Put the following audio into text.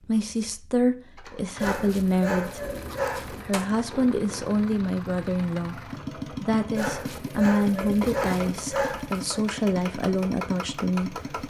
My sister is happily married. Her husband is only my brother-in-law. That is, a man whom the ties of social life alone attach to me.